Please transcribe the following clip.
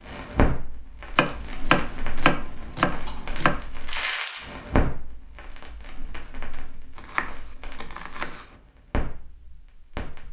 (no speech)